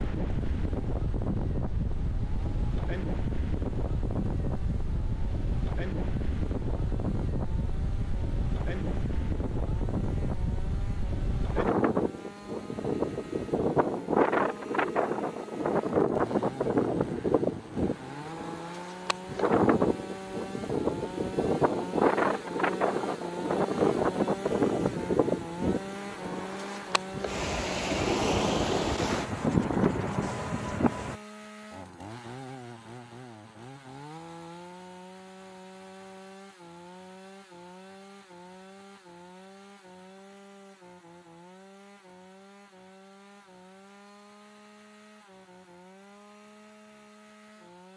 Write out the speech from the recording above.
(no speech)